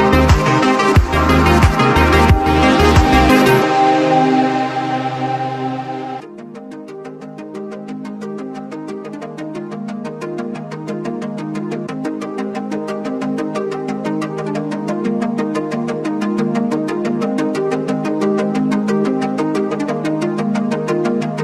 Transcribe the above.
(no speech)